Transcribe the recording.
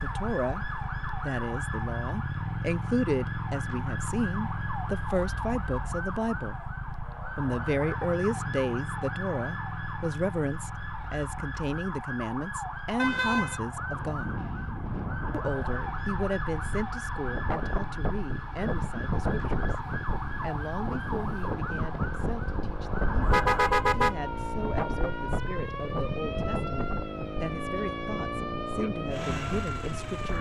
The Torah, that is, the law, included, as we have seen, the first 5 books of the Bible. From the very earliest days, the Torah was reverenced as containing the commandments and promises of God. Older, he would have been sent to school and taught to read and recite the scriptures. And long before he began himself to teach the people, he had so absorbed the spirit of the Old Testament that his very thoughts seem to have been given in scripture